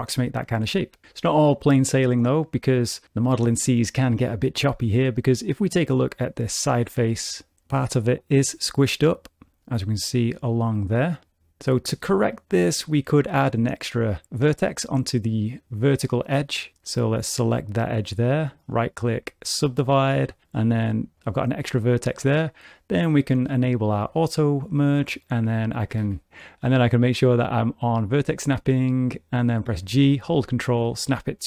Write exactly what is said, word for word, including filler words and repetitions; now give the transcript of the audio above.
approximate that kind of shape. It's not all plain sailing though, because the modeling seas can get a bit choppy here, because if we take a look at this side face, part of it is squished up, as we can see along there. So to correct this, we could add an extra vertex onto the vertical edge. So let's select that edge there, right click, subdivide, and then I've got an extra vertex there. Then we can enable our auto merge, and then I can and then I can make sure that I'm on vertex snapping, and then press G, hold control, snap it